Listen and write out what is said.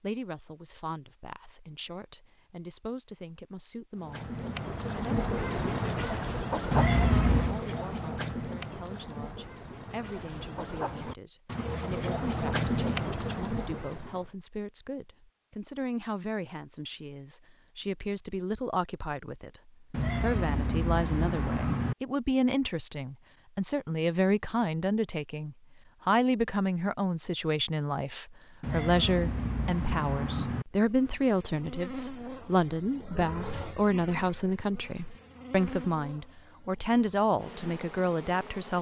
Lady Russell was fond of Bath, in short, and disposed to think it must suit them all. Kellynch Lodge, every danger would be avoided, and it was in fact a change which must do both health and spirits good. Considering how very handsome she is, she appears to be little occupied with it. Her vanity lies another way. It would be an interesting, and certainly a very kind undertaking, highly becoming her own situation in life, her leisure and powers. There have been 3 alternatives: London, Bath, or another house in the country. Strength of mind, or tend at all to make a girl adapt herself